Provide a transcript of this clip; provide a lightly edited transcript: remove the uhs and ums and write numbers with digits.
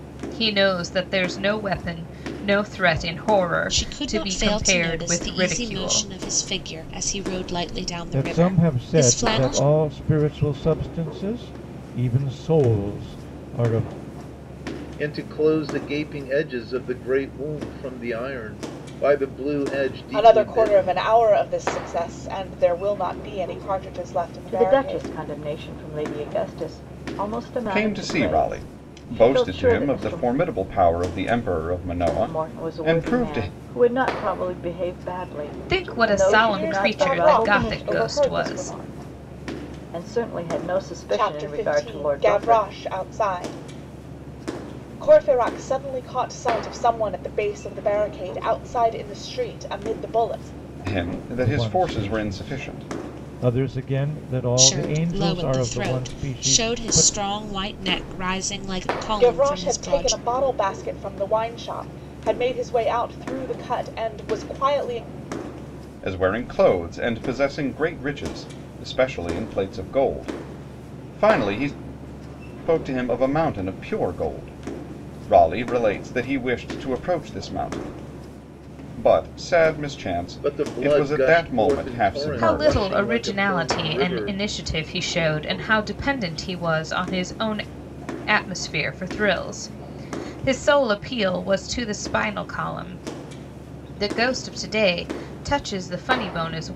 He knows that there's no weapon, no threat in horror to be compared with ridicule. Easy motion of his figure as he rode lightly down the river. Some have said that all spiritual substances, even souls, are of... And to close the gaping edges of the great wound from the iron, by the blue edge deeply Another quarter of an hour of this success, and there will not be any cartridges left in the barricade. The Duchess' condemnation from Lady Augustus almost amounted came to see Raleigh, boasted to him of the formidable power of the Emperor of Manoa, and proved to him who would not probably behave badly. Think what a solemn creature the Gothic ghost was. And certainly had no suspicion in regard to Lord Gavroche outside. Courfeyrac suddenly caught sight of someone at the base of the barricade outside in the street amid the bullets. Him that his forces were insufficient. Others again that all the angels are of the one species. Showed his strong white neck rising like a column Gavroche from his had taken a bottle basket from the wine shop, had made his way out through the cut, and was quietly... as wearing clothes and possessing great riches, especially in plates of gold. Finally he spoke to him of a mountain of pure gold. Raleigh relates that he wished to approach this mountain. But, sad mischance, it was at that moment half submerged. How little originality and initiative he showed, and how dependent he was on his own atmosphere for thrills. His sole appeal was to the spinal column. The ghost of today touches the funny bone as